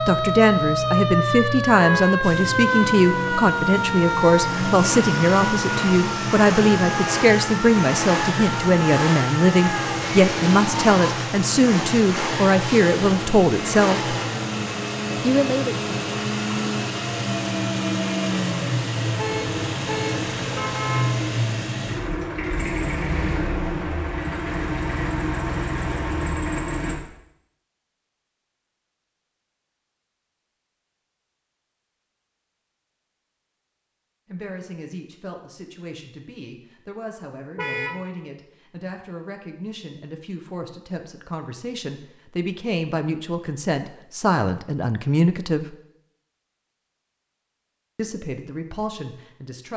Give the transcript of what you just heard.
Dr. Danvers, I have been 50 times on the point of speaking to you, confidentially of course, while sitting here opposite to you, what I believe I could scarcely bring myself to hint to any other man living. Yet I must tell it, and soon too, or I fear it will have told itself. You related to me. Embarrassing as each felt the situation to be, there was, however, no avoiding it, and after a recognition and a few forced attempts at conversation, they became, by mutual consent, silent and uncommunicative. Dissipated the repulsion and distrust